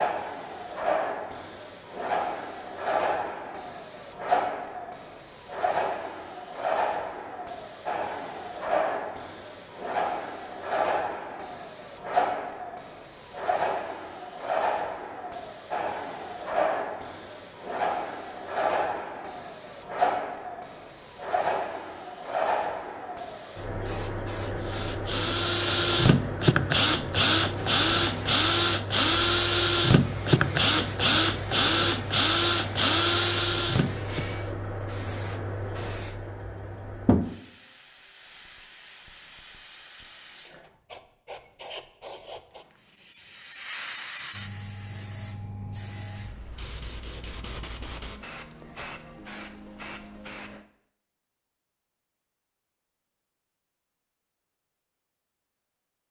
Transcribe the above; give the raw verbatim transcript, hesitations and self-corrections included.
(no speech)